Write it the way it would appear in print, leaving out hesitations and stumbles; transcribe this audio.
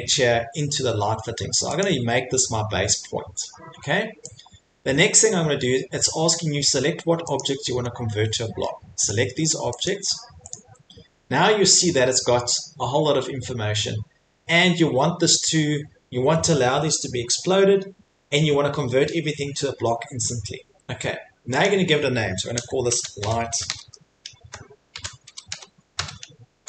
chair into the light fitting. So I'm going to make this my base point. Okay. The next thing I'm going to do, it's asking you select what objects you want to convert to a block. Select these objects. Now you see that it's got a whole lot of information, and you want to allow these to be exploded, and you want to convert everything to a block instantly. Okay. Now you're going to give it a name. So I'm going to call this light